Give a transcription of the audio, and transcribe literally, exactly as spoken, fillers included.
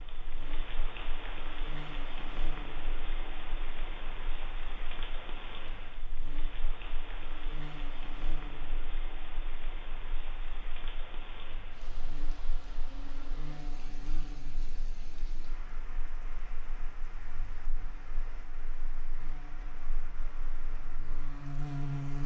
(no speech)